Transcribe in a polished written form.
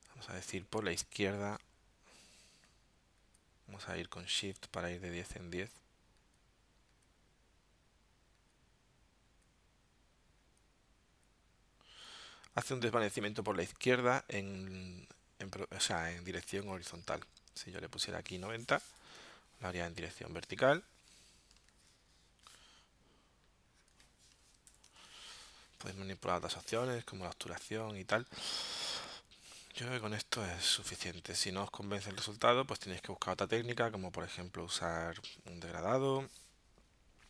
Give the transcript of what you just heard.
Vamos a decir por la izquierda. Vamos a ir con Shift para ir de 10 en 10. Hace un desvanecimiento por la izquierda en dirección horizontal. Si yo le pusiera aquí 90, lo haría en dirección vertical. Podéis manipular otras opciones como la obturación y tal. Yo creo que con esto es suficiente. Si no os convence el resultado, pues tenéis que buscar otra técnica, como por ejemplo usar un degradado